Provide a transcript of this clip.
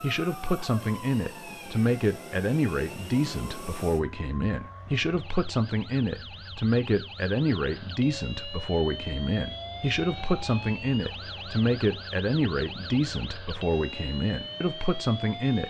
He should have put something in it to make it, at any rate, decent before we came in. He should have put something in it to make it, at any rate, decent before we came in. He should have put something in it to make it, at any rate, decent before we came in. He should have put something in it